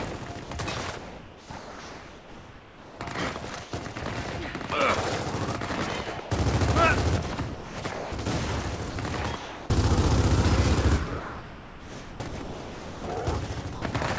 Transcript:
(no speech)